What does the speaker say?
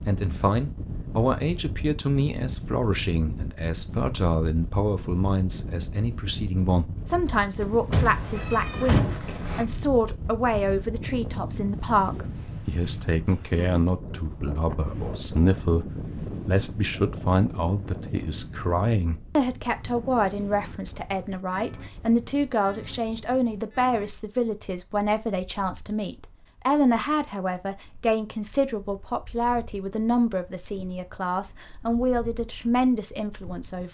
and in fine, our age appeared to me as flourishing and as fertile in powerful minds as any preceding one. Sometimes the rook flapped his black wings and soared away over the treetops in the park. He has taken care not to blubber or sniffle, lest we should find out that he is crying. Edna had kept her word in reference to Edna Wright, and the two girls exchanged only the barest civilities whenever they chanced to meet. Eleanor had, however, gained considerable popularity with a number of the senior class and wielded a tremendous influence over